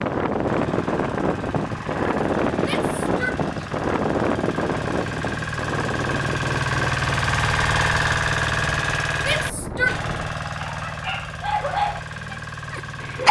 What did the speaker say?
(no speech)